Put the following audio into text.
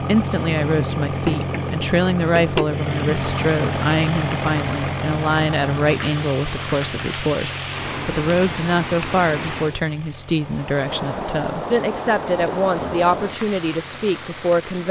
Instantly I rose to my feet, and trailing the rifle over my wrist strode, eyeing him defiantly, in a line at a right angle with the course of his horse. But the rogue did not go far before turning his steed in the direction of the tub. Accepted at once the opportunity to speak before a convention